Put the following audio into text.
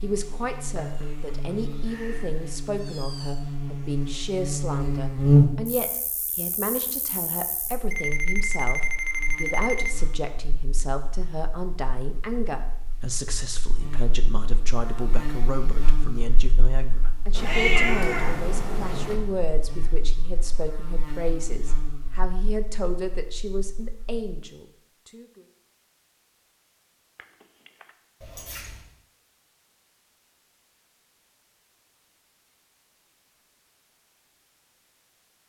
He was quite certain that any evil thing spoken of her had been sheer slander, and yet he had managed to tell her everything of himself without subjecting himself to her undying anger. As successfully, Paget might have tried to pull back a rowboat from the edge of Niagara. And she thought to note all those flattering words with which he had spoken her praises, how he had told her that she was an angel, too good.